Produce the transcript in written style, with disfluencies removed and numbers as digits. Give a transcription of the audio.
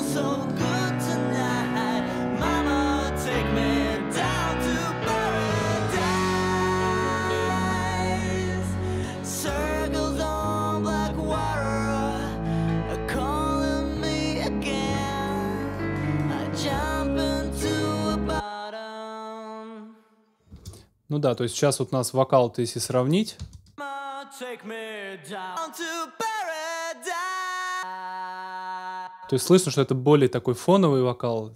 so good tonight. Mama, take me down to paradise. Circles on black water are calling me again. I jump into a bottom. Ну да, то есть сейчас вот у нас вокал-то, если сравнить. То есть слышно, что это более такой фоновый вокал.